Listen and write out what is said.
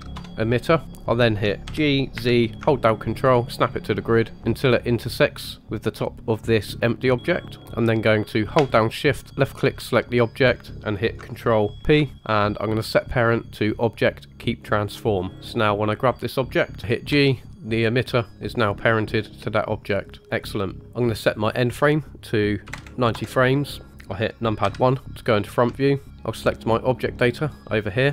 emitter. I'll then hit G, Z, hold down control, snap it to the grid until it intersects with the top of this empty object. I'm then going to hold down shift, left click, select the object and hit control P, and I'm going to set parent to object keep transform. So now when I grab this object, hit G, the emitter is now parented to that object. Excellent. I'm going to set my end frame to 90 frames. I'll hit numpad 1 to go into front view. I'll select my object data over here